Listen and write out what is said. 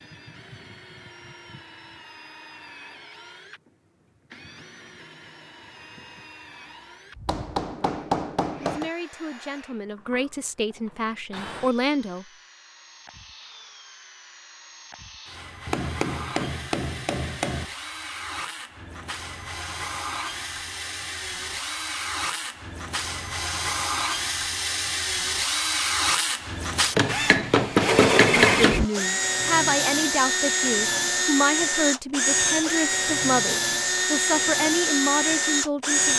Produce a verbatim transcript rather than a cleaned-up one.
Married to a gentleman of great estate and fashion, Orlando. Have I any doubt that you, whom I have heard to be the tenderest of mothers, will suffer any immoderate indulgence of